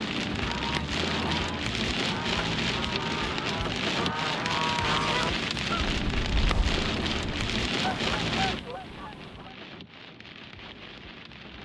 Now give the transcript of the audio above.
(no speech)